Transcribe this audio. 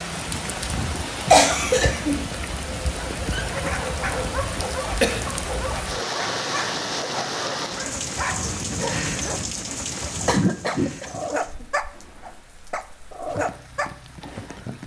(no speech)